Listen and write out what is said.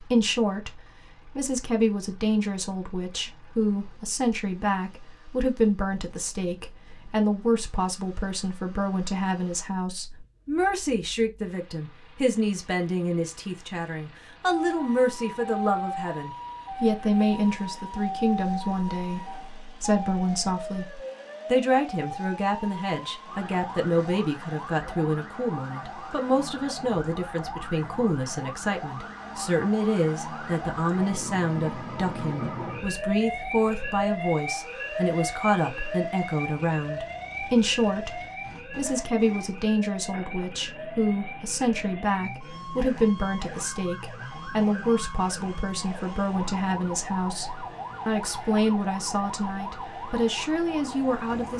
In short, Mrs. Kebby was a dangerous old witch who, a century back, would have been burnt at the stake, and the worst possible person for Berwin to have in his house. "Mercy!" shrieked the victim, his knees bending and his teeth chattering. "A little mercy for the love of heaven!" "Yet they may interest the Three Kingdoms one day," said Berwin softly. They dragged him through a gap in the hedge, a gap that no baby could have got through in a cool moment. But most of us know the difference between coolness and excitement. Certain it is that the ominous sound of "duck him" was breathed forth by a voice, and it was caught up and echoed around. In short, Mrs. Kebby was a dangerous old witch who, a century back, would have been burnt at the stake, and the worst possible person for Berwin to have in his house. I explained what I saw tonight, but as surely as you are out of this